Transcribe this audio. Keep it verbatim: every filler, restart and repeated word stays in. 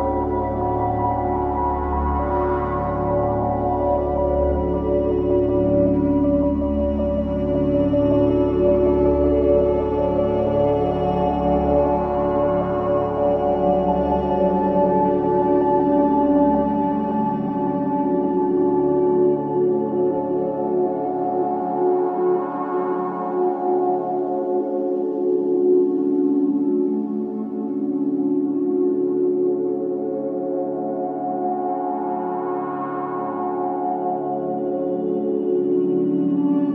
(no speech)